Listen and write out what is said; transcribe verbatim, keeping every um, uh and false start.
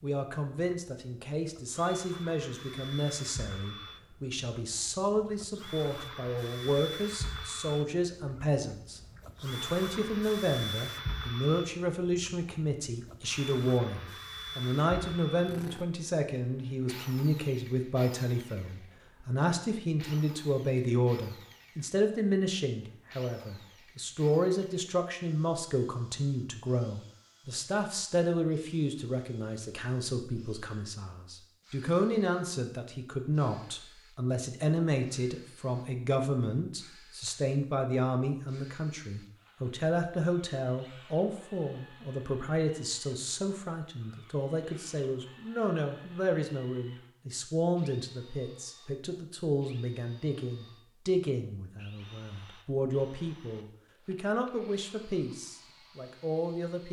We are convinced that in case decisive measures become necessary, we shall be solidly supported by all workers, soldiers and peasants. On the twentieth of November, the Military Revolutionary Committee issued a warning. On the night of November the twenty-second, he was communicated with by telephone and asked if he intended to obey the order. Instead of diminishing, however, the stories of destruction in Moscow continued to grow. The staff steadily refused to recognise the Council of People's Commissars. Dukhonin answered that he could not, unless it emanated from a government sustained by the army and the country. Hotel after hotel, all four of the proprietors still so frightened that all they could say was, "No, no, there is no room." They swarmed into the pits, picked up the tools and began digging, digging without a word. Toward your people, we cannot but wish for peace, like all the other people.